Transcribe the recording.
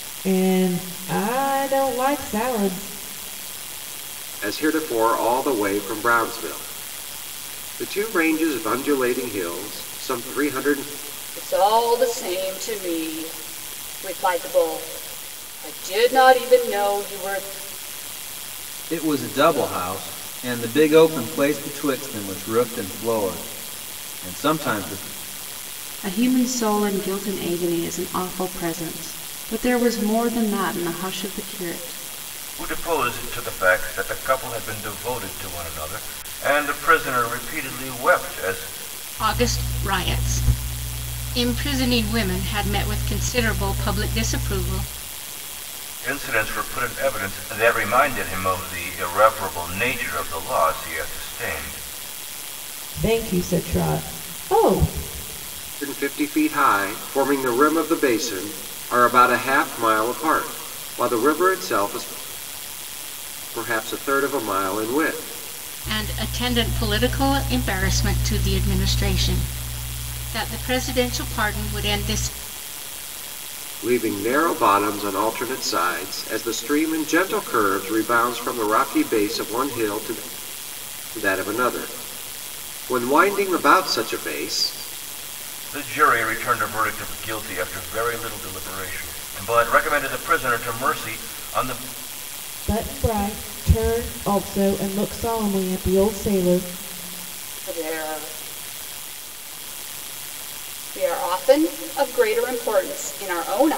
And I don't like salads. As heretofore all the way from Brownsville. The two ranges of undulating hills, some 300... It's all the same to me, replied the bull. I did not even know you were... It was a double house, and the big open place betwixt them was roofed and floored. And sometimes a human soul in guilt and agony is an awful presence. But there was more than that in the hush of the curate. Who deposed to the fact that the couple had been devoted to one another, and the prisoner repeatedly wept as... August riots. Imprisoning women had met with considerable public disapproval. Incidents were put in evidence that reminded him of the irreparable nature of the loss he had sustained. Thank you, said Trot. Oh! 150 feet high, forming the rim of the basin, are about a half-mile apart, while the river itself is perhaps a third of a mile in width. And attendant political embarrassment to the administration, that the presidential pardon would end this, leaving narrow bottoms on alternate sides as the stream in gentle curves rebounds from the rocky base of one hill to that of another. When winding about such a base, the jury returned a verdict of guilty after very little deliberation, but recommended the prisoner to mercy on the... Button-Bright turned also and looked solemnly at the old sailor. We are often of greater importance in our own